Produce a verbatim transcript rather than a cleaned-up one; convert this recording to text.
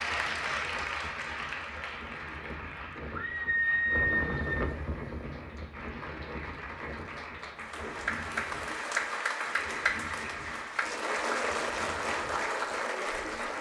(no speech)